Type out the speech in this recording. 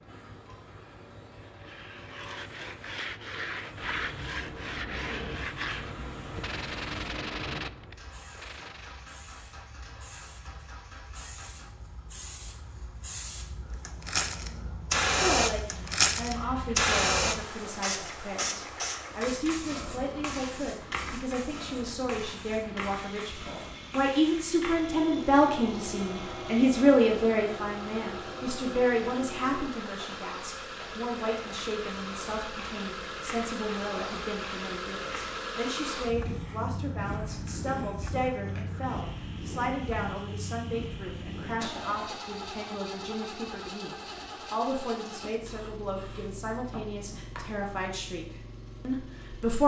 Yeah, like, I am awfully sorry I ever criticized my parents. I received her as politely as I could, because I think she was sorry she dared me to walk a ridgepole. Why, even Superintendent Bell came to see me, and he's really a very fine man. Mr. Barry, what has happened to her? She gasped, more white and shaken than the self-contained, sensible Marilla had been for many years. Then she swayed, lost her balance, stumbled, staggered, and fell, sliding down over the sun-baked roof and crashing off it through the tangle of Virginia creeper beneath, all before the dismayed circle below could give a simultaneous, terrified shriek. Before